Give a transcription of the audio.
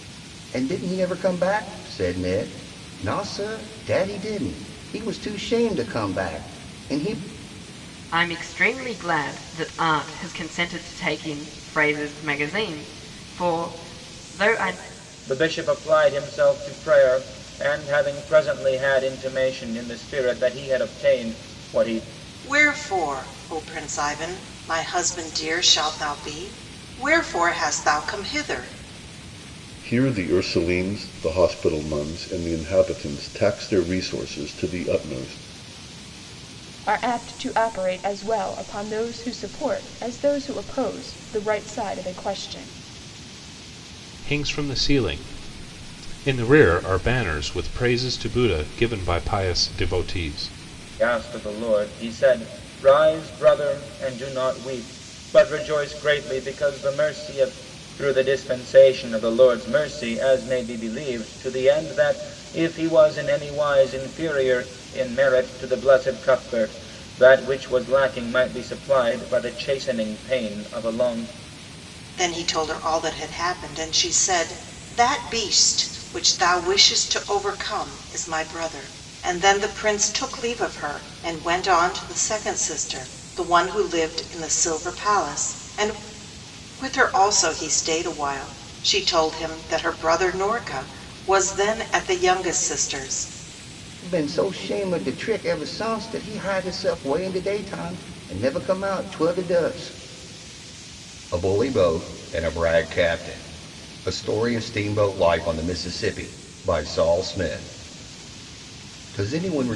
And didn't he ever come back? Said Ned. No, sir, Daddy didn't. He was too ashamed to come back. And he... I'm extremely glad that Aunt has consented to take in Fraser's magazine, for though I... The bishop applied himself to prayer, and having presently had intimation in the spirit that he had obtained what he... Wherefore, O Prince Ivan, my husband dear shalt thou be? Wherefore hast thou come hither? Here the Ursulines, the hospital nuns, and the inhabitants tax their resources to the utmost. Are apt to operate as well upon those who support as those who oppose the right side of a question. Hangs from the ceiling. In the rear are banners with praises to Buddha given by pious devotees. He asked of the Lord, he said, Rise, brother, and do not weep, but rejoice greatly, because the mercy of, through the dispensation of the Lord's mercy, as may be believed, to the end that, if he was in any wise inferior in merit to the blessed Cuthbert, that which was lacking might be supplied by the chastening pain of a long... Then he told her all that had happened, and she said, That beast which thou wishest to overcome is my brother. And then the prince took leave of her, and went on to the second sister, the one who lived in the Silver Palace, and with her also he stayed a while. She told him that her brother Norka was then at the youngest sister's. He's been so ashamed of the trick ever since that he hide himself way in the daytime and never come out till the dusk. A bully boat and a brag captain. A story of steamboat life on the Mississippi by Saul Smith. Does anyone